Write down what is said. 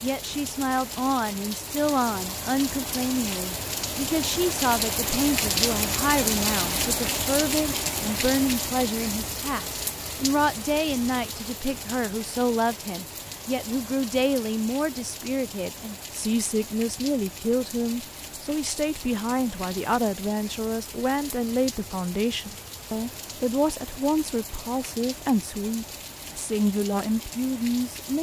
Yet she smiled on and still on, uncomplainingly, because she saw that the painter who had high renown took a fervent and burning pleasure in his task, and wrought day and night to depict her who so loved him, yet who grew daily more dispirited, and seasickness nearly killed him, so he stayed behind while the other adventurers went and laid the foundation. It was at once repulsive and sweet, singular impudence,